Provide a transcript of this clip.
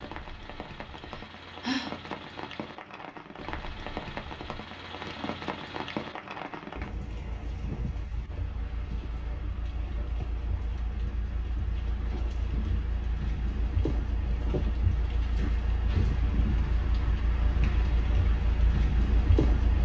(no speech)